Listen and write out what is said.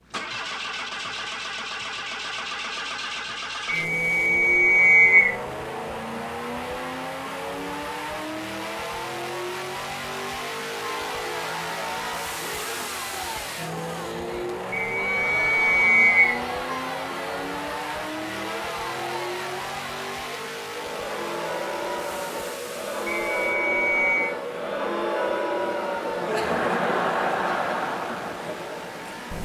(no speech)